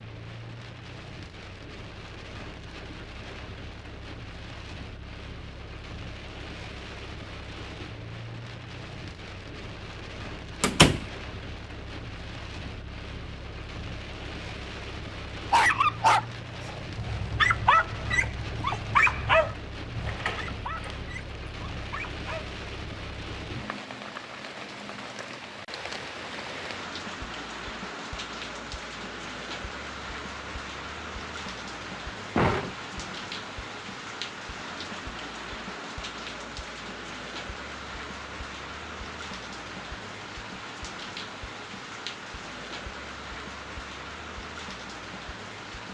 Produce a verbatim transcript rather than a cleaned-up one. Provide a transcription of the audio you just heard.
(no speech)